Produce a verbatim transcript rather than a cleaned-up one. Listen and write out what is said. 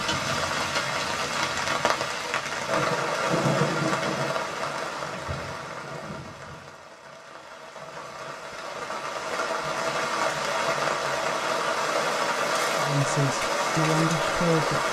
This is the wonderful